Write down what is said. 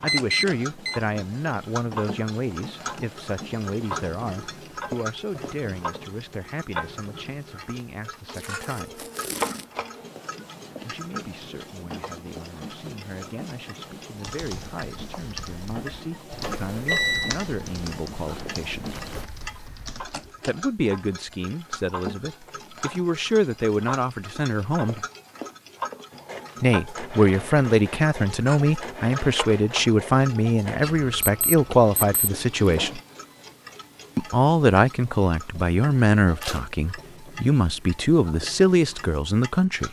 I do assure you that I am not one of those young ladies, if such young ladies there are, who are so daring as to risk their happiness on the chance of being asked a second time. And you may be certain when you have the honor of seeing her again, I shall speak in the very highest terms of your modesty, economy, and other amiable qualifications. That would be a good scheme, said Elizabeth, if you were sure that they would not offer to send her home. Nay, were your friend Lady Catherine to know me, I am persuaded she would find me in every respect ill-qualified for the situation. All that I can collect by your manner of talking, you must be two of the silliest girls in the country.